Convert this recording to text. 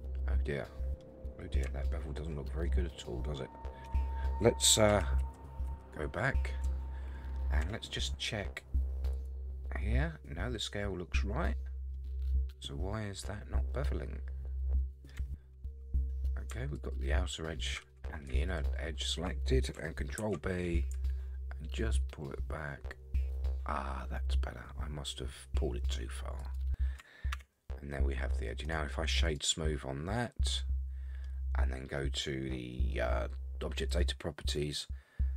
Oh dear. Oh dear, that bevel doesn't look very good at all, does it? Let's go back and let's just check here. No, the scale looks right. So why is that not beveling? Okay, we've got the outer edge and the inner edge selected, and Control B, and just pull it back. Ah, that's better. I must have pulled it too far. And there we have the edge. Now if I shade smooth on that and then go to the object data properties